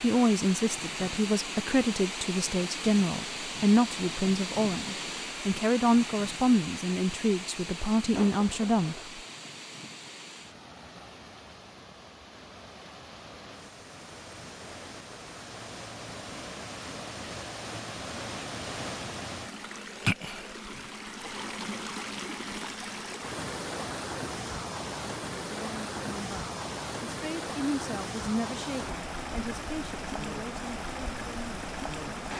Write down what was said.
He always insisted that he was accredited to the States General and not to the Prince of Orange, and carried on correspondence and intrigues with the party in Amsterdam. His faith in himself was never shaken, and his patience in the waiting